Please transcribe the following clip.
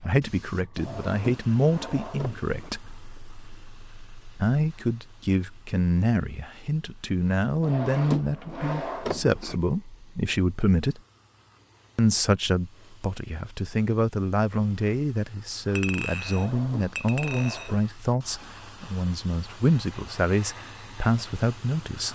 I hate to be corrected, but I hate more to be incorrect. I could give Canary a hint or two now and then that would be serviceable, if she would permit it. And such a bother you have to think about the livelong day that is so absorbing that all one's bright thoughts and one's most whimsical sallies pass without notice.